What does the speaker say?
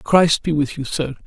Christ be with you, sir.